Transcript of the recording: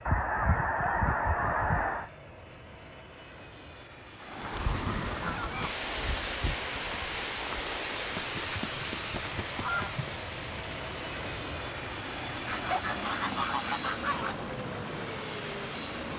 (no speech)